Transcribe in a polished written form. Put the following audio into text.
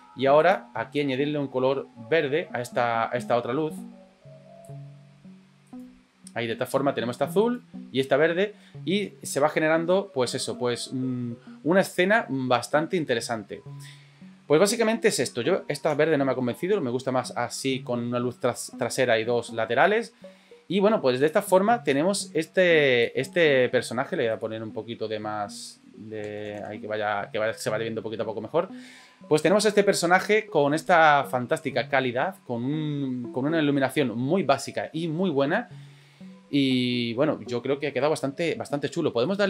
Y ahora aquí añadirle un color verde a esta otra luz. Ahí de esta forma tenemos esta azul y esta verde y se va generando pues eso, pues una escena bastante interesante. Pues básicamente es esto. Yo esta verde no me ha convencido, me gusta más así con una luz trasera y dos laterales. Y bueno, pues de esta forma tenemos este personaje. Le voy a poner un poquito de más ahí se vaya viendo poquito a poco mejor. Pues tenemos este personaje con esta fantástica calidad, con una iluminación muy básica y muy buena. Y bueno, yo creo que ha quedado bastante chulo. Podemos darle